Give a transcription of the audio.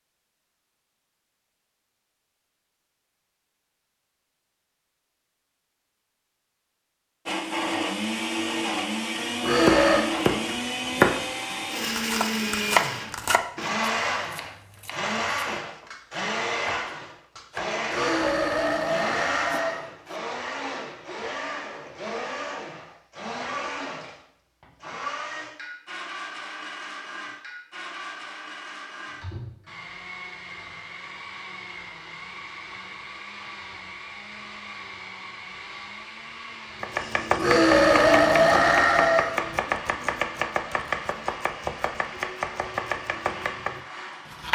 (no speech)